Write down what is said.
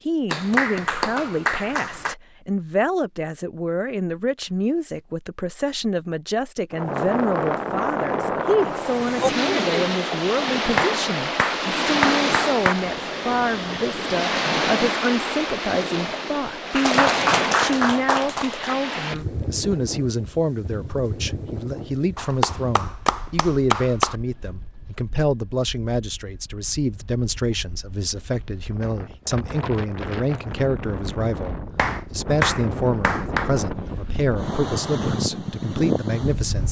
he, moving proudly past, enveloped, as it were, in the rich music with the procession of majestic and venerable fathers, he so unattainable in his worldly position, and still more so in that far vista of his unsympathizing thought through which she now beheld him. As soon as he was informed of their approach, he leaped from his throne, eagerly advanced to meet them, and compelled the blushing magistrates to receive the demonstrations of his affected humility. Some inquiry into the rank and character of his rival dispatched the informer with a present of a pair of purple slippers to complete the magnificence